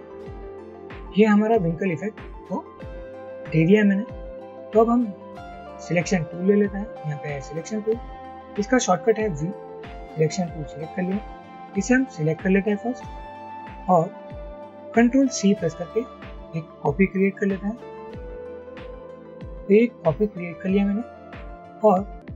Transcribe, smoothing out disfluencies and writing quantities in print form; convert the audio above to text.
ये हमारा विंकल इफेक्ट तो दे दिया मैंने। तो अब हम सिलेक्शन टूल ले लेते हैं। यहाँ पे है सिलेक्शन टूल, इसका शॉर्टकट है V। सिलेक्शन टूल सिलेक्ट कर लिया, इसे हम सिलेक्ट कर लेते हैं फर्स्ट और Ctrl+C प्रेस करके एक कॉपी क्रिएट कर लेते हैं। एक कॉपी क्रिएट कर लिया मैंने और